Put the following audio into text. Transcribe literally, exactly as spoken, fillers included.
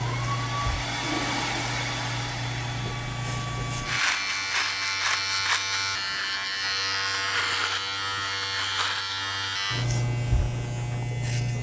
(no speech)